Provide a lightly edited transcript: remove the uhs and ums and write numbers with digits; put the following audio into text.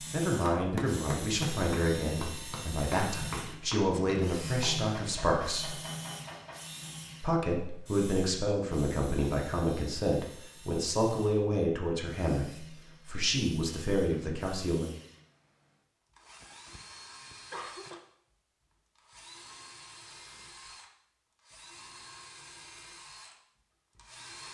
Never mind, we shall find her again, and by that time she will have laid in a fresh stock of sparks. Pocket, who had been expelled from the company by common consent, went sulkily away towards her hammock, for she was the fairy of the Calceolin.